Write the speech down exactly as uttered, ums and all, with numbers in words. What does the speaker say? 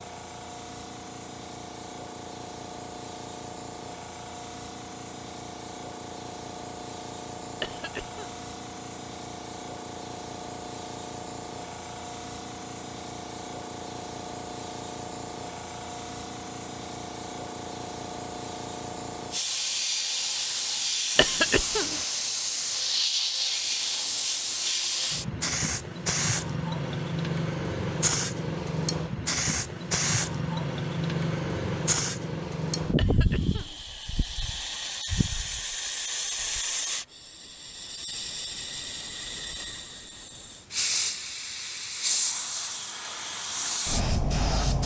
(no speech)